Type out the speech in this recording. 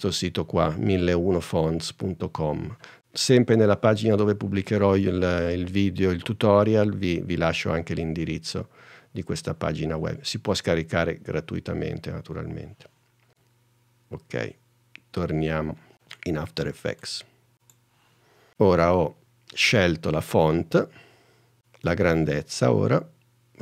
questo sito qua, 1001fonts.com. Sempre nella pagina dove pubblicherò il video, il tutorial, vi lascio anche l'indirizzo di questa pagina web. Si può scaricare gratuitamente, naturalmente. Ok, torniamo in After Effects. Ora ho scelto la font, la grandezza ora.